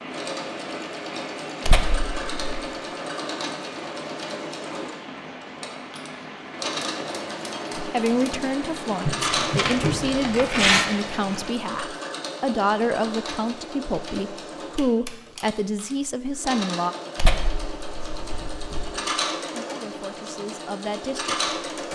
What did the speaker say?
Having returned to Florence, they interceded with him in the Count's behalf. A daughter of the Count di Popoli, who, at the decease of his son-in-law, and other fortresses of that district,